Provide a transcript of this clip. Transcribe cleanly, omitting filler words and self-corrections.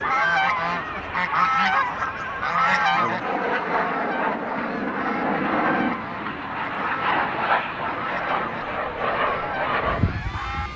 (no speech)